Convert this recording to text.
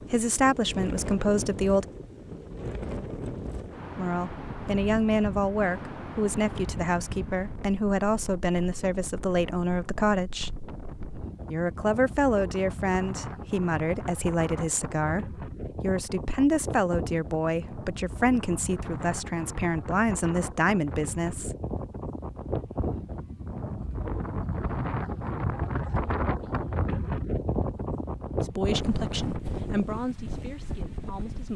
His establishment was composed of the old Admiral and a young man of all work, who was nephew to the housekeeper, and who had also been in the service of the late owner of the cottage. "You're a clever fellow, dear friend," he muttered as he lighted his cigar. "You're a stupendous fellow, dear boy, but your friend can see through less transparent blinds than this diamond business." His boyish complexion and bronzed, spare skin almost as